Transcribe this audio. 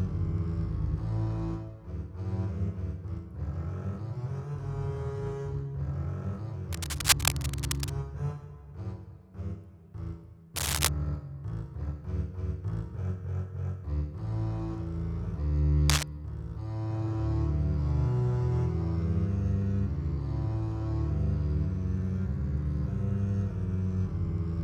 (no speech)